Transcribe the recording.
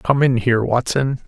Come in here, Watson.